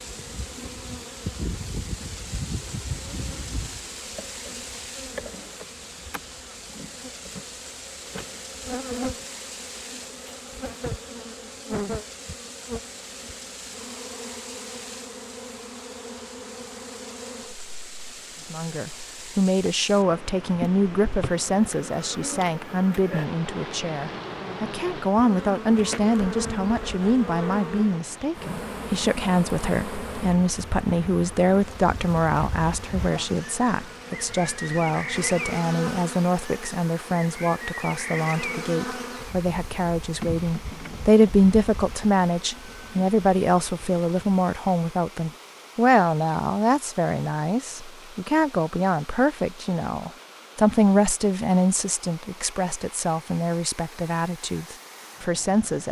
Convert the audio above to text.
Munger, who made a show of taking a new grip of her senses as she sank unbidden into a chair. "I can't go on without understanding just how much you mean by my being mistaken." He shook hands with her, and Mrs. Putney, who was there with Dr. Morrell, asked her where she had sat. "It's just as well," she said to Annie, as the Northwicks and their friends walked across the lawn to the gate, where they had carriages waiting. "They'd have been difficult to manage, and everybody else will feel a little more at home without them." "Well, now, that's very nice. You can't go beyond perfect, you know." Something restive and insistent expressed itself in their respective attitudes. Her senses,